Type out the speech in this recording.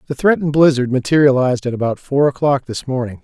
The threatened blizzard materialized at about 4 o'clock this morning.